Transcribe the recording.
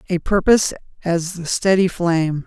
a purpose as the steady flame.